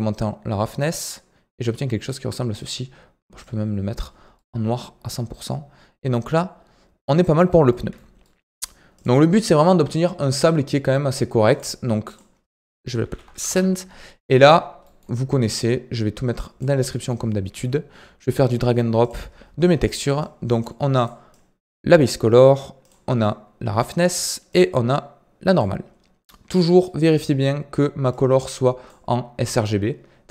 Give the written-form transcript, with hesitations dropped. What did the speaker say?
Monter la roughness et j'obtiens quelque chose qui ressemble à ceci. Bon, je peux même le mettre en noir à 100%. Et donc là, on est pas mal pour le pneu. Donc le but, c'est vraiment d'obtenir un sable qui est quand même assez correct. Donc je vais l'appeler send. Et là, vous connaissez, je vais tout mettre dans la description comme d'habitude. Je vais faire du drag and drop de mes textures. Donc on a la base color, on a la roughness et on a la normale. Toujours vérifiez bien que ma color soit en sRGB.